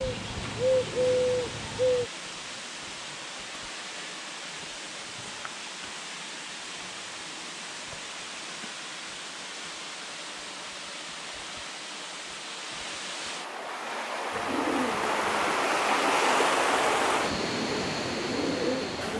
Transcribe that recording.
(no speech)